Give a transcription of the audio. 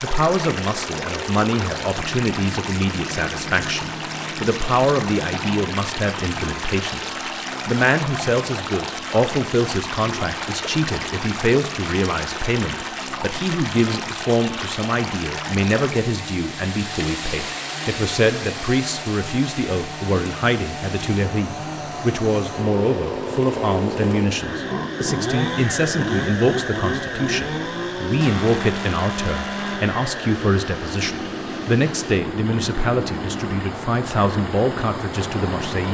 The powers of muscle and of money have opportunities of immediate satisfaction, but the power of the ideal must have infinite patience. The man who sells his goods or fulfills his contract is cheated if he fails to realize payment, but he who gives form to some ideal may never get his due and be fully paid. It was said that priests who refused the oath were in hiding at the Tuileries, which was, moreover, full of arms and munitions. The 16th incessantly invokes the Constitution. We invoke it in our turn, and ask you for his deposition. The next day the municipality distributed 5,000 ball cartridges to the Marseillais